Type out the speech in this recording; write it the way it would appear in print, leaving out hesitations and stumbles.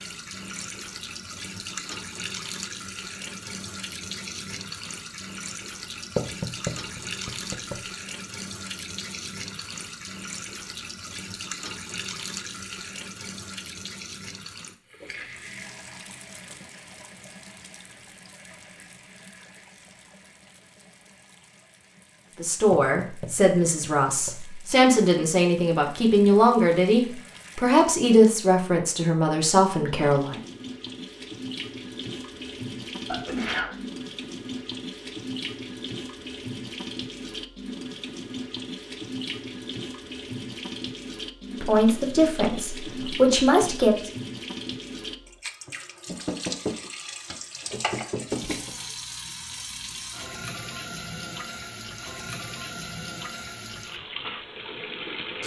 The store, said Mrs. Ross. Samson didn't say anything about keeping you longer, did he? Perhaps Edith's reference to her mother softened Caroline. Points of difference, which must give...